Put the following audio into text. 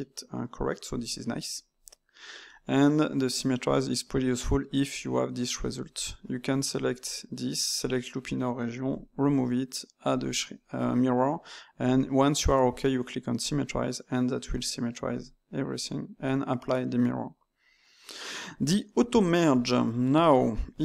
it correct, so this is nice. And the symmetrize is pretty useful if you have this result. You can select this, select loop inner region, remove it, add a mirror, and once you are okay, you click on symmetrize, and that will symmetrize everything and apply the mirror. The auto merge now